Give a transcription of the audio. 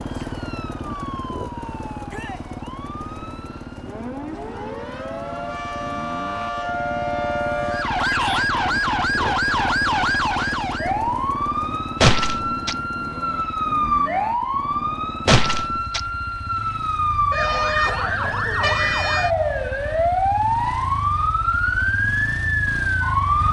(no speech)